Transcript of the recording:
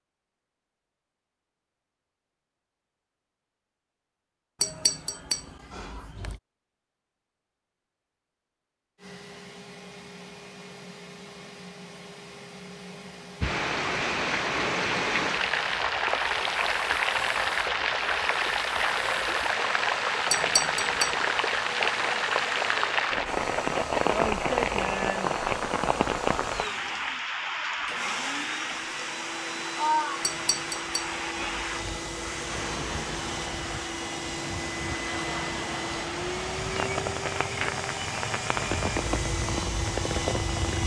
(no speech)